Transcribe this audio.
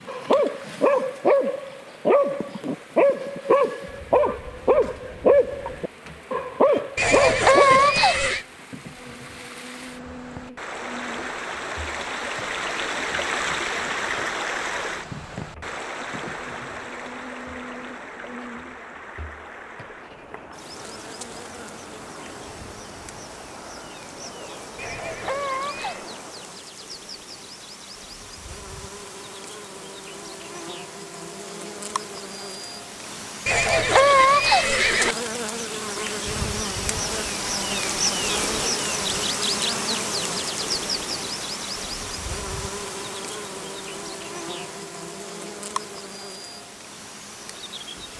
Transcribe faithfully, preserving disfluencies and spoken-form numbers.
(no speech)